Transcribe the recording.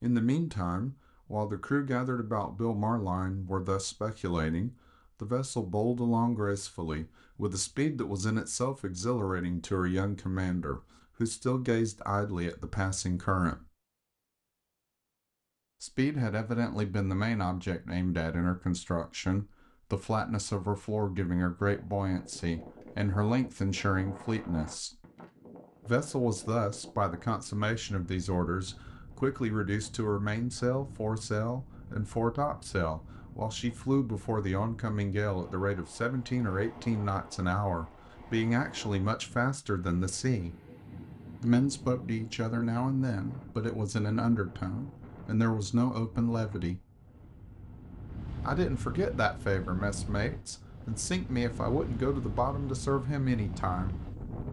In the meantime, while the crew gathered about Bill Marline were thus speculating, the vessel bowled along gracefully, with a speed that was in itself exhilarating to her young commander, who still gazed idly at the passing current. Speed had evidently been the main object aimed at in her construction, the flatness of her floor giving her great buoyancy, and her length ensuring fleetness. The vessel was thus, by the consummation of these orders, quickly reduced to her mainsail, foresail, and foretopsail, while she flew before the oncoming gale at the rate of 17 or 18 knots an hour, being actually much faster than the sea. The men spoke to each other now and then, but it was in an undertone, and there was no open levity. "I didn't forget that favor, messmates, and sink me if I wouldn't go to the bottom to serve him any time."